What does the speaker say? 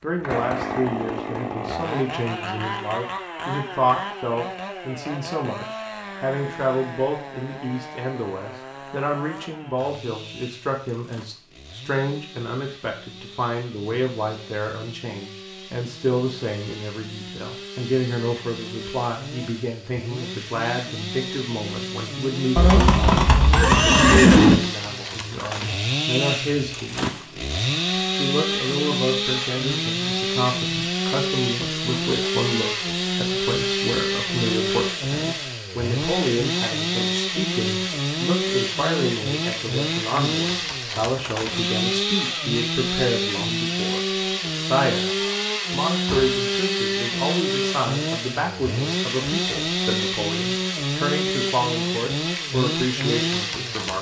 During the last 3 years, there had been so many changes in his life. He had thought, felt, and seen so much, having traveled both in the East and the West, that on reaching Bald Hills it struck him as strange and unexpected to find the way of life there unchanged, and still the same in every detail. And getting her no further reply, he began thinking of the glad, vindictive moment when he would meet her men are his to meet. She looked a little above Prince Anderson with the confidence, customless with which one looks at the place where a familiar portrait hangs. When Napoleon, having finished speaking, looked inquiringly at the Russian envoy, Balashëv began a speech he had prepared long before. "Sire, monasteries and churches is always a sign of the backwardness of a people," said Napoleon, turning to Caulaincourt for appreciation of this remark.